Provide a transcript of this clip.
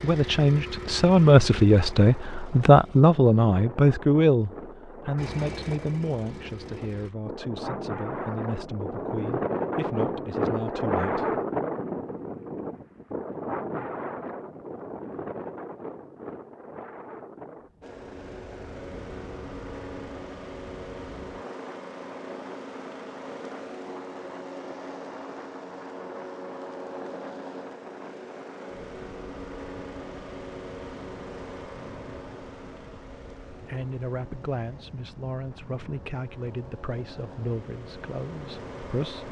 The weather changed so unmercifully yesterday that Lovell and I both grew ill, and this makes me the more anxious to hear of our too sensible and inestimable Queen. If not, it is now too late. And in a rapid glance, Miss Lawrence roughly calculated the price of Mildred's clothes. Puss?